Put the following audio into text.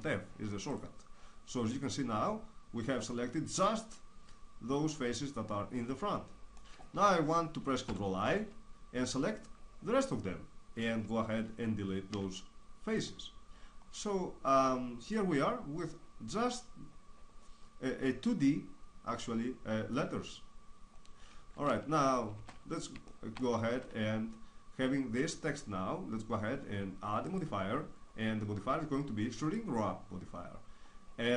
Tab is the shortcut. So as you can see now, we have selected just those faces that are in the front. Now I want to press Ctrl-I and select the rest of them and go ahead and delete those faces. So here we are with just a 2D actually letters. Alright, now let's go ahead and having this text now, let's go ahead and add a modifier, and the modifier is going to be string wrap modifier.